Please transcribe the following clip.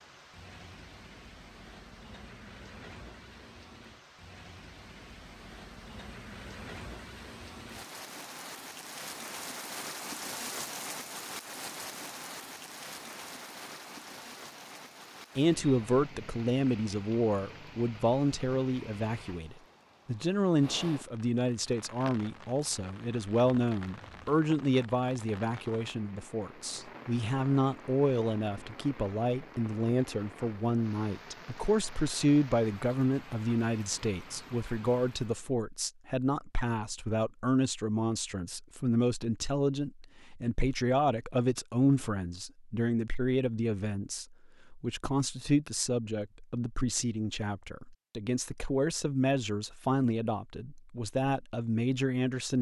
And to avert the calamities of war, would voluntarily evacuate it. The General-in-Chief of the United States Army also, it is well known, urgently advised the evacuation of the forts. We have not oil enough to keep a light in the lantern for one night. The course pursued by the government of the United States with regard to the forts had not passed without earnest remonstrance from the most intelligent and patriotic of its own friends during the period of the events which constitute the subject of the preceding chapter. Against the coercive measures finally adopted was that of Major Anderson